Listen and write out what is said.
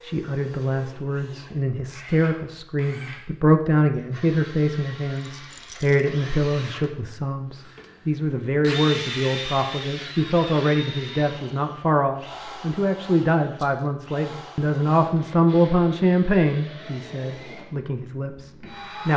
She uttered the last words in an hysterical scream. He broke down again, hid her face in her hands, buried it in the pillow, and shook with sobs. These were the very words of the old profligate, who felt already that his death was not far off, and who actually died 5 months later. "He doesn't often stumble upon champagne," he said, licking his lips. "Now